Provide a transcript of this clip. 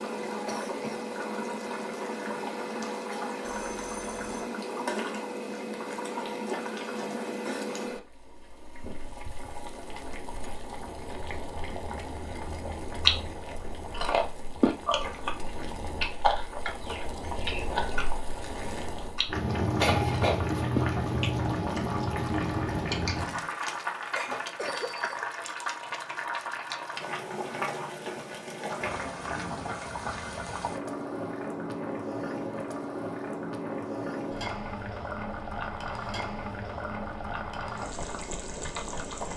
(no speech)